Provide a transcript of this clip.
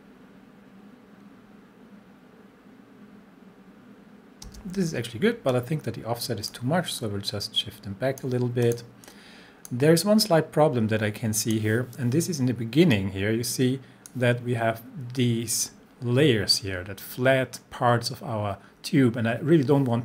This is actually good, but I think that the offset is too much, so we'll just shift them back a little bit. There's one slight problem that I can see here, and this is in the beginning here. You see that we have these layers here, that flat parts of our tube, and I really don't want